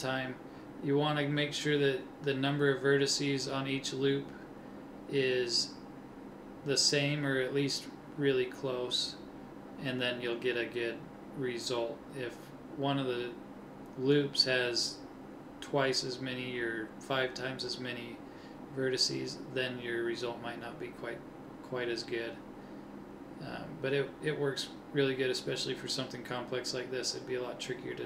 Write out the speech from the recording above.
time. You want to make sure that the number of vertices on each loop is the same or at least really close, and then you'll get a good result. If one of the loops has twice as many or 5 times as many vertices, then your result might not be quite as good. But it works really good, especially for something complex like this. It'd be a lot trickier to